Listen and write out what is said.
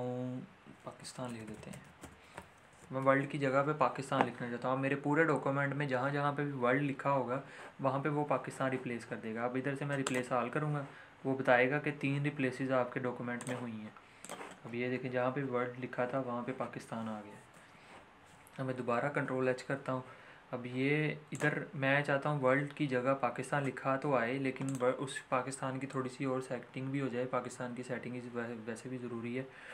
पाकिस्तान लिख देते हैं। मैं वर्ल्ड की जगह पे पाकिस्तान लिखना चाहता हूँ। मेरे पूरे डॉक्यूमेंट में जहाँ जहाँ पे भी वर्ल्ड लिखा होगा वहाँ पे वो पाकिस्तान रिप्लेस कर देगा। अब इधर से मैं रिप्लेस ऑल करूँगा, वो बताएगा कि 3 रिप्लेसेस आपके डॉक्यूमेंट में हुई हैं। अब ये देखें, जहाँ पे वर्ल्ड लिखा था वहाँ पे पाकिस्तान आ गया। अब मैं दोबारा Ctrl+H करता हूँ। अब ये इधर मैं चाहता हूँ वर्ल्ड की जगह पाकिस्तान लिखा तो आए, लेकिन उस पाकिस्तान की थोड़ी सी और सेटिंग भी हो जाए। पाकिस्तान की सेटिंग वैसे भी ज़रूरी है।